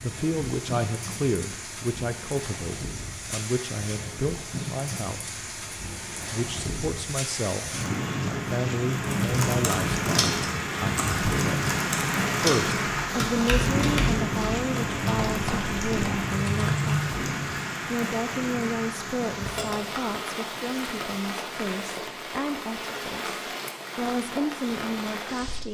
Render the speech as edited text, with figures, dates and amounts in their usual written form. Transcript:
The field which I have cleared, which I cultivated, on which I have built my house, which supports myself, my family, and my livestock, I can possess. First, of the misery and the horror which follow such a ruin from the not prosper, nor darken your young spirit with sad thoughts which young people must face and ought to face, while as infinitely more crafty